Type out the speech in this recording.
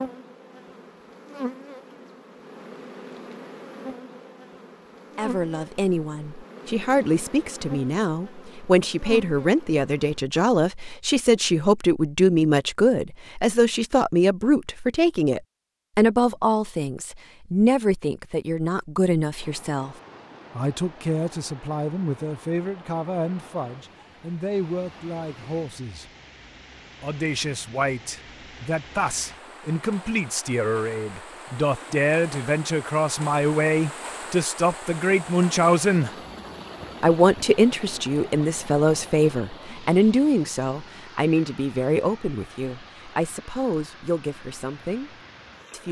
Ever love anyone. She hardly speaks to me now. When she paid her rent the other day to Jolliffe, she said she hoped it would do me much good, as though she thought me a brute for taking it. And above all things, never think that you're not good enough yourself. I took care to supply them with their favorite kava and fudge, and they worked like horses. Audacious wight, that thus, in complete steer-array, doth dare to venture across my way, to stop the great Munchausen. I want to interest you in this fellow's favor, and in doing so, I mean to be very open with you. I suppose you'll give her something?